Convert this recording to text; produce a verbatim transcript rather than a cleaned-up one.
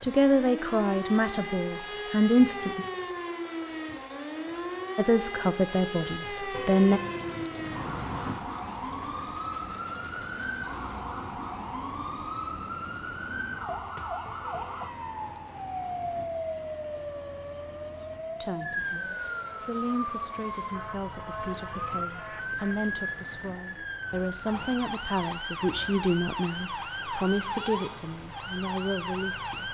Together they cried Matabor, and instantly feathers covered their bodies, their necks. Turned to him. Selim prostrated himself at the feet of the cave, and then took the scroll. There is something at the palace of which you do not know. Promise to give it to me, and I will release you.